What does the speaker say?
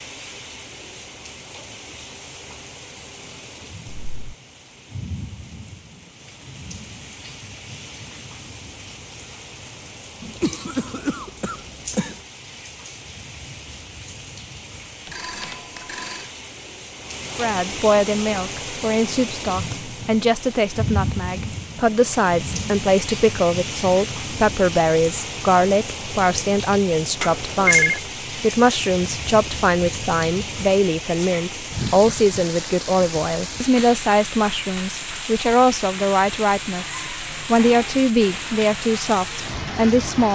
Bread boiled in milk or in soup stock, and just a taste of nutmeg. Cut the sides and place to pickle with salt, pepper berries, garlic, parsley and onions chopped fine. With mushrooms chopped fine with thyme, bay leaf and mint, all seasoned with good olive oil. These middle-sized mushrooms, which are also of the right ripeness. When they are too big, they are too soft, and this small